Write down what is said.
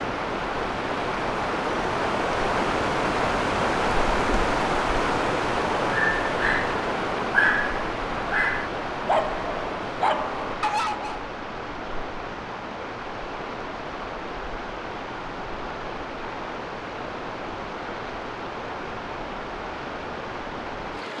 (no speech)